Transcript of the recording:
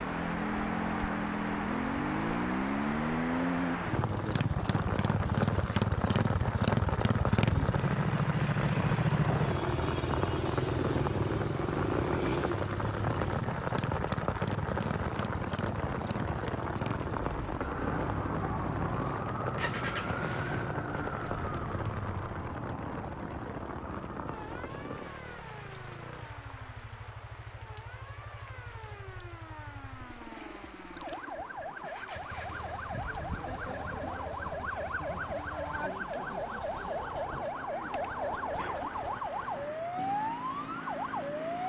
(no speech)